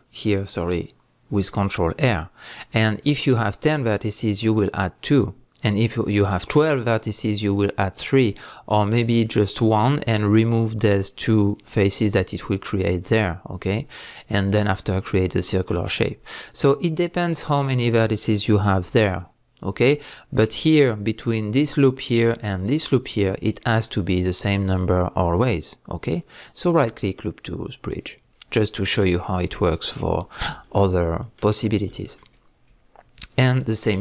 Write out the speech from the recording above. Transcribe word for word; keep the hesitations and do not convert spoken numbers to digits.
here, sorry, with control R. And if you have ten vertices, you will add two. And if you have twelve vertices, you will add three, or maybe just one and remove these two faces that it will create there, okay? And then after create a circular shape. So it depends how many vertices you have there, okay? But here, between this loop here and this loop here, it has to be the same number always, okay? So right click Loop Tools, Bridge, just to show you how it works for other possibilities. And the same